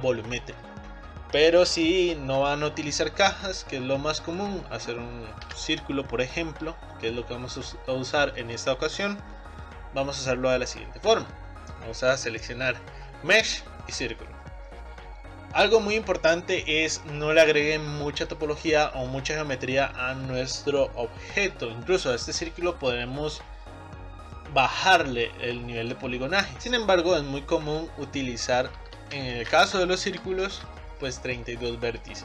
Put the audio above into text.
volumétrico. Pero si no van a utilizar cajas, que es lo más común, hacer un círculo por ejemplo, que es lo que vamos a usar en esta ocasión, vamos a hacerlo de la siguiente forma. Vamos a seleccionar Mesh y Círculo. Algo muy importante es no le agreguen mucha topología o mucha geometría a nuestro objeto. Incluso a este círculo podremos bajarle el nivel de poligonaje. Sin embargo, es muy común utilizar, en el caso de los círculos, pues 32 vértices.